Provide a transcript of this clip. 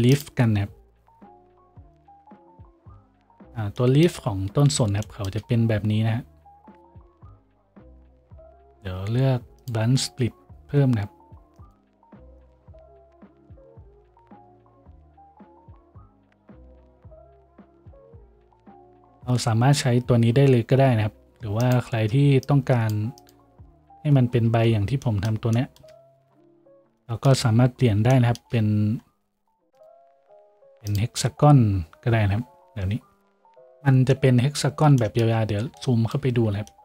leaf กันนะครับตัว leaf ของต้นสนนะครับเขาจะเป็นแบบนี้นะฮะเดี๋ยวเลือก branch split เพิ่มนะครับเราสามารถใช้ตัวนี้ได้เลยก็ได้นะครับหรือว่าใครที่ต้องการให้มันเป็นใบอย่างที่ผมทำตัวเนี้ยเราก็สามารถเปลี่ยนได้นะครับเป็นเฮกซากอนก็ได้นะครับเดี๋ยวนี้มันจะเป็นเฮกซากอนแบบยาวๆเดี๋ยวซูมเข้าไปดูนะครับ